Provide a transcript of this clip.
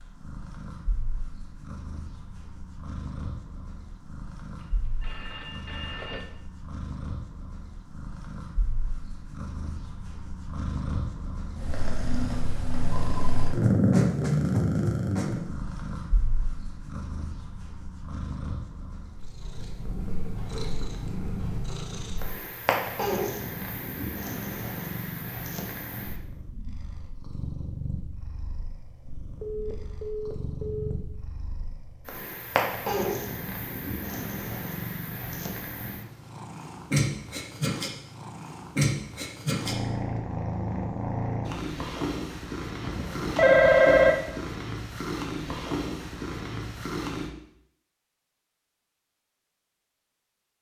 (no speech)